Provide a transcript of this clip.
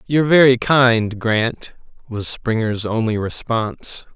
"You're very kind, Grant," was Springer's only response.